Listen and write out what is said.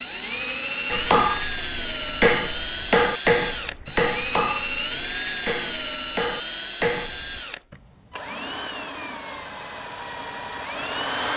(no speech)